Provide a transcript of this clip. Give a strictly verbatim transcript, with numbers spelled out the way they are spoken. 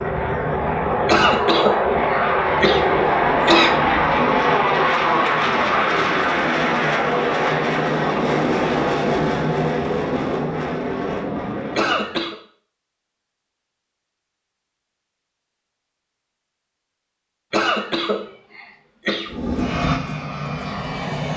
(no speech)